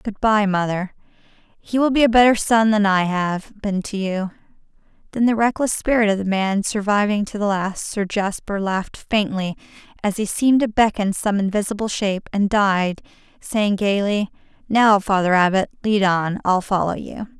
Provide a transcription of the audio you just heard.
Goodbye, Mother. He will be a better son than I have been to you." Then the reckless spirit of the man surviving to the last, Sir Jasper laughed faintly as he seemed to beckon some invisible shape, and died, saying gaily, "Now, Father Abbot, lead on, I'll follow you."